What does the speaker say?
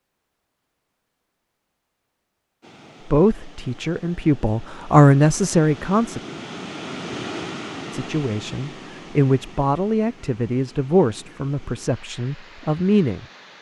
Both teacher and pupil are a necessary consequence situation in which bodily activity is divorced from the perception of meaning.